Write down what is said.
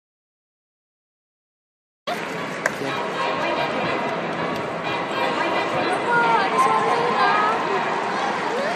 (no speech)